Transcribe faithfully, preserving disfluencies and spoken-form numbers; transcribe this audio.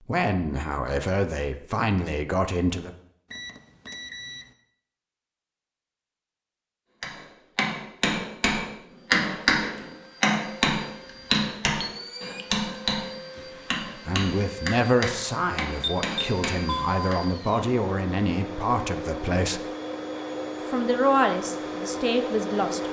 When, however, they finally got into the... and with never a sign of what killed him, either on the body or in any part of the place. From the royalists, the state was lost.